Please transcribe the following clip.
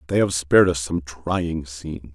They have spared us some trying scenes.